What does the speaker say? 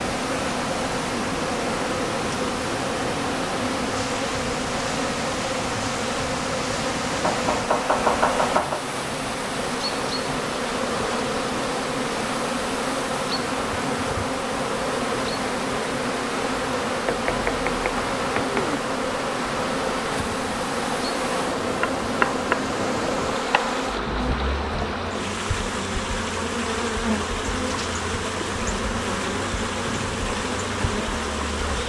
(no speech)